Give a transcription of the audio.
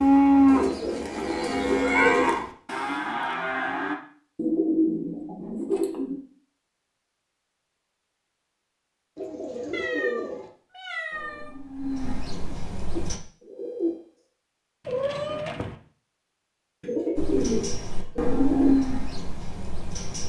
(no speech)